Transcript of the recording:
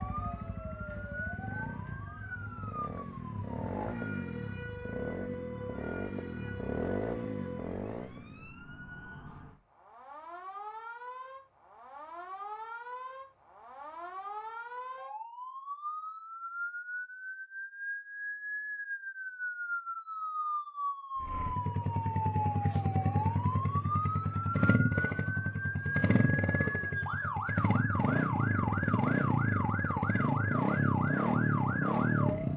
(no speech)